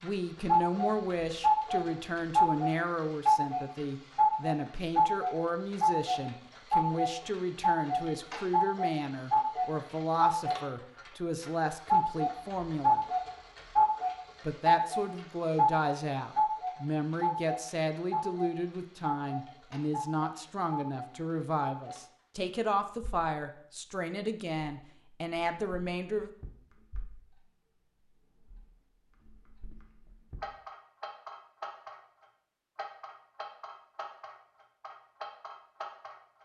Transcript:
We can no more wish to return to a narrower sympathy than a painter or a musician can wish to return to his cruder manner, or a philosopher to his less complete formula. But that sort of glow dies out. Memory gets sadly diluted with time and is not strong enough to revive us. Take it off the fire, strain it again, and add the remainder.